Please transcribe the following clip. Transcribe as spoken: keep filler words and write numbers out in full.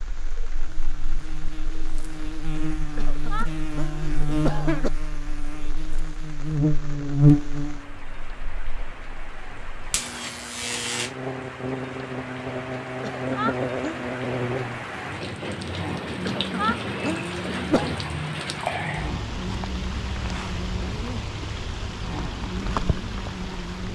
(no speech)